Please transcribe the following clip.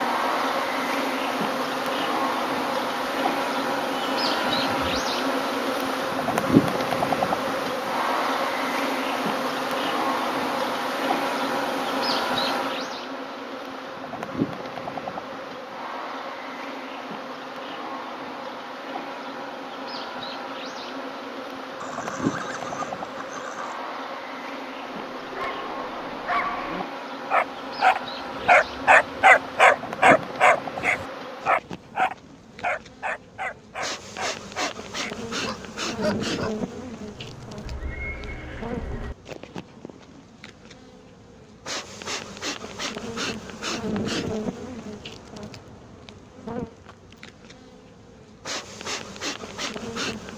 (no speech)